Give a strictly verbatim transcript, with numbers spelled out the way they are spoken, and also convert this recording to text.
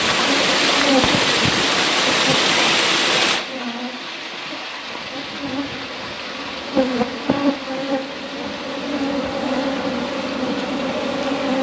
(no speech)